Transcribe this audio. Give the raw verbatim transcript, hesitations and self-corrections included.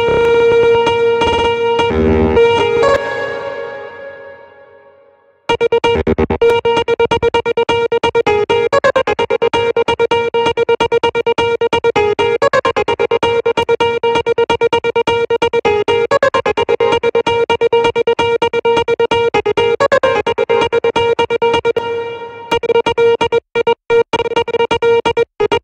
(no speech)